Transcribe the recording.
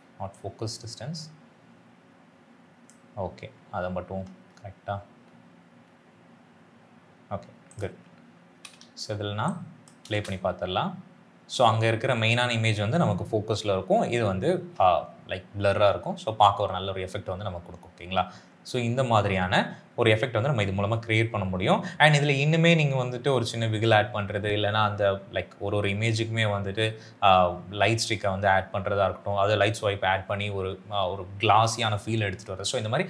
not focus distance. Okay, adha mattum correct ah. Okay, good. So idhula na play panni paathalam. So அங்க இருக்கிற மெயினான image வந்து நமக்கு ஃபோக்கஸ்ல இருக்கும். இது வந்து லைக் blur-ஆ இருக்கும். ஸோ பார்க்க ஒரு நல்ல ஒரு எஃபெக்ட் வந்து நமக்கு கொடுக்கும். ஓகேங்களா? ஸோ இந்த மாதிரியான ஒரு எஃபெக்ட் வந்து நம்ம இது மூலமாக கிரியேட் பண்ண முடியும். அண்ட் இதில் இன்னுமே நீங்கள் வந்துட்டு ஒரு சின்ன விகில் ஆட் பண்ணுறது, இல்லைனா அந்த லைக் ஒரு இமேஜுக்குமே வந்துட்டு லைட் ஸ்ட்ரிக்கை வந்து ஆட் பண்ணுறதா இருக்கட்டும், அதை லைட் ஸ்வைப் ஆட் பண்ணி ஒரு கிளாஸியான ஃபீல் எடுத்துகிட்டு வர. ஸோ இந்த மாதிரி